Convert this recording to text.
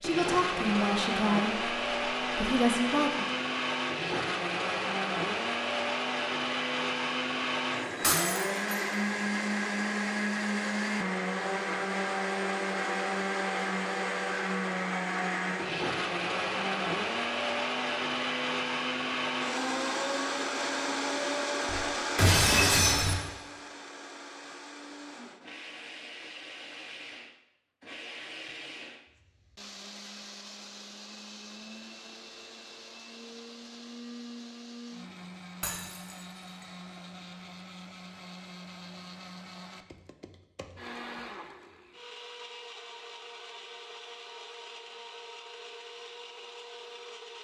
She will talk to him while she can, but he doesn't like it.